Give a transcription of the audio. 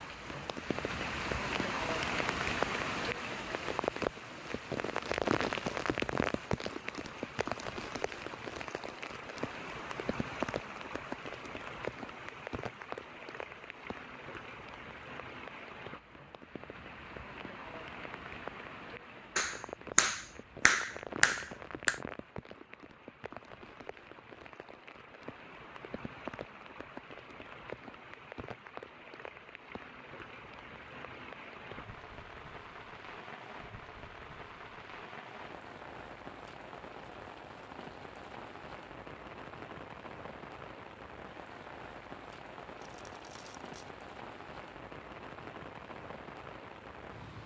(no speech)